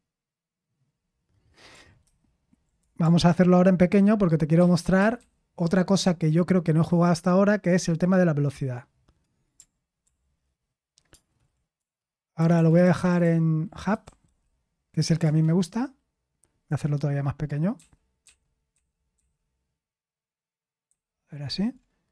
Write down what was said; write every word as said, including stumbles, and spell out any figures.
Vamos a hacerlo ahora en pequeño porque te quiero mostrar otra cosa que yo creo que no he jugado hasta ahora, que es el tema de la velocidad. Ahora lo voy a dejar en Hub, que es el que a mí me gusta. Voy a hacerlo todavía más pequeño. A ver así.